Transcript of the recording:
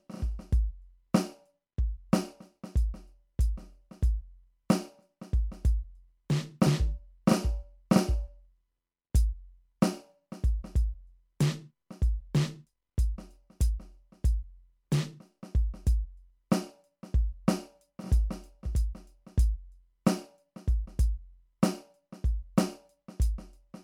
(no speech)